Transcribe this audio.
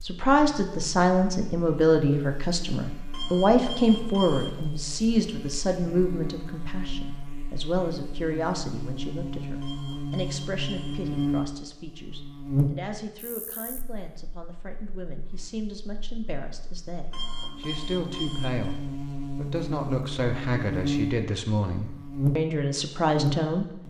Surprised at the silence and immobility of her customer, the wife came forward and was seized with a sudden movement of compassion, as well as of curiosity when she looked at her. An expression of pity crossed his features, and as he threw a kind glance upon the frightened women, he seemed as much embarrassed as they. She is still too pale, but does not look so haggard as she did this morning, the stranger in a surprised tone.